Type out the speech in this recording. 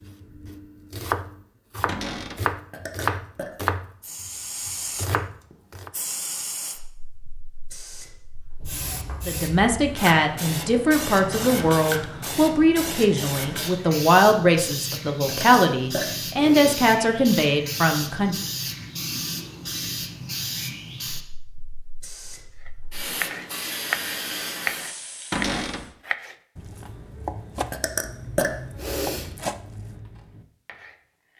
The domestic cat in different parts of the world will breed occasionally with the wild races of the locality and as cats are conveyed from country.